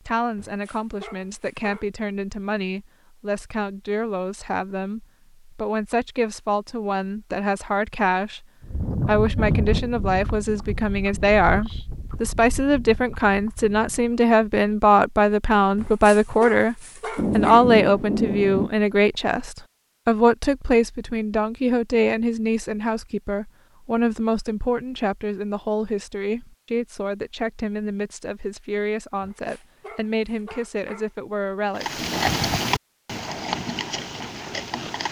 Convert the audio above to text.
talents and accomplishments that can't be turned into money, lest Count Dirlos have them. But when such gifts fall to one that has hard cash, I wish my condition of life was as becoming as they are. The spices of different kinds did not seem to have been bought by the pound, but by the quarter, and all lay open to view in a great chest. Of what took place between Don Quixote and his niece and housekeeper, one of the most important chapters in the whole history, a sword that checked him in the midst of his furious onset, and made him kiss it as if it were a relic.